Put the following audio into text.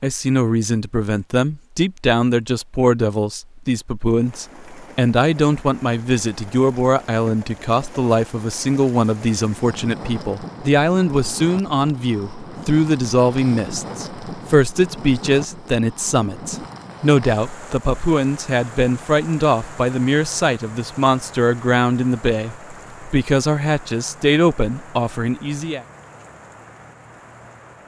I see no reason to prevent them. Deep down, they're just poor devils, these Papuans. And I don't want my visit to Guabora Island to cost the life of a single one of these unfortunate people. The island was soon on view, through the dissolving mists. First its beaches, then its summits. No doubt, the Papuans had been frightened off by the mere sight of this monster aground in the bay, because our hatches stayed open, offering easy access.